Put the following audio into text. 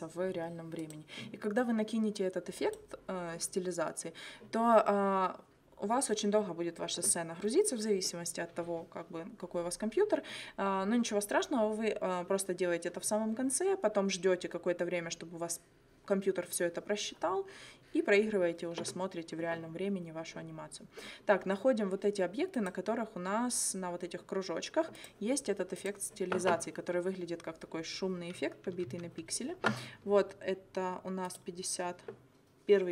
в реальном времени. И когда вы накинете этот эффект стилизации, то у вас очень долго будет ваша сцена грузиться, в зависимости от того, какой у вас компьютер. Но ничего страшного, вы просто делаете это в самом конце, потом ждете какое-то время, чтобы у вас компьютер все это просчитал, и проигрываете, уже смотрите в реальном времени вашу анимацию. Так, находим вот эти объекты, на которых у нас на вот этих кружочках есть этот эффект стилизации, который выглядит как такой шумный эффект, побитый на пиксели. Вот это у нас 51